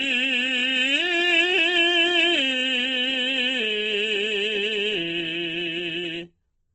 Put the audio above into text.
(no speech)